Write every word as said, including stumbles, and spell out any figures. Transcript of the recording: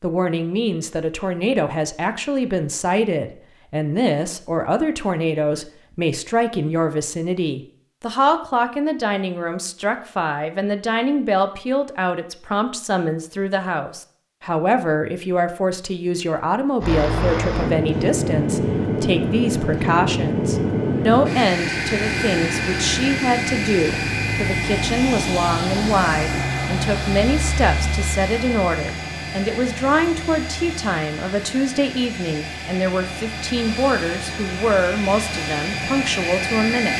The warning means that a tornado has actually been sighted, and this or other tornadoes may strike in your vicinity. The hall clock in the dining room struck five, and the dining bell pealed out its prompt summons through the house. However, if you are forced to use your automobile for a trip of any distance, take these precautions. No end to the things which she had to do, for the kitchen was long and wide, and took many steps to set it in order. And it was drawing toward tea time of a Tuesday evening, and there were fifteen boarders who were, most of them, punctual to a minute.